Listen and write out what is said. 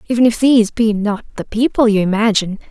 Even if these be not the people you imagine,